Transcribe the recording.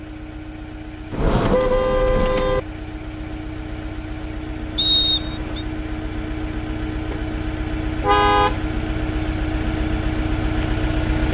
(no speech)